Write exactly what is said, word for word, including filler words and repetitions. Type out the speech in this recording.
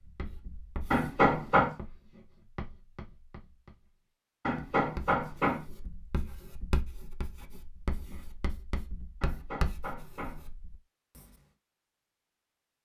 (no speech)